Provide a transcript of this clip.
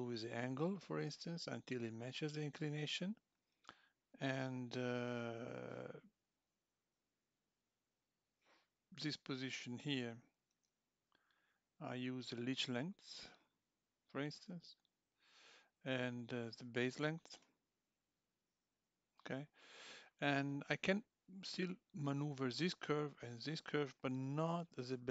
with the angle, for instance, until it matches the inclination. And this position here, I use the leech length, for instance, and the base length. Okay, and I can still maneuver this curve and this curve, but not the